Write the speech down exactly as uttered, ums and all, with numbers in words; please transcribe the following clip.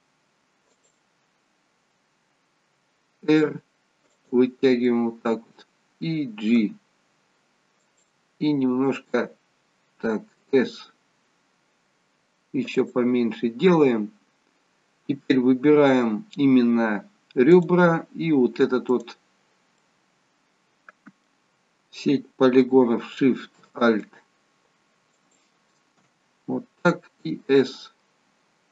R вытягиваем вот так вот. И G. И немножко так, S. Еще поменьше делаем. Теперь выбираем именно ребра и вот этот вот сеть полигонов Shift-Alt. Вот так и S.